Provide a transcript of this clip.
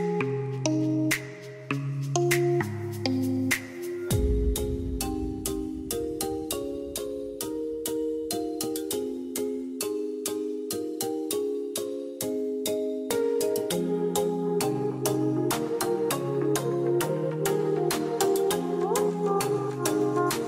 (no speech)